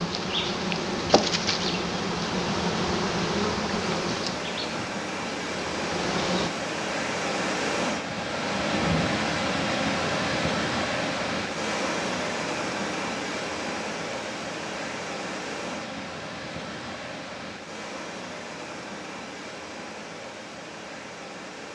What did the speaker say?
(no speech)